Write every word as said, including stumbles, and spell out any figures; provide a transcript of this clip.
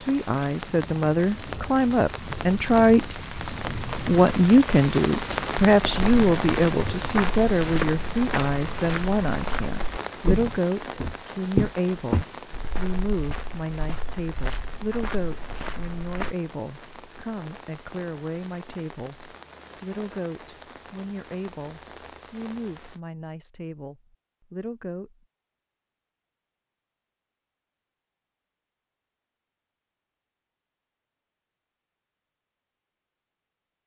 Three Eyes, said the mother, climb up and try what you can do. Perhaps you will be able to see better with your three eyes than one eye can. Little goat, when you're able, remove my nice table. Little goat, when you're able, come and clear away my table. Little goat, when you're able, remove my nice table. Little goat,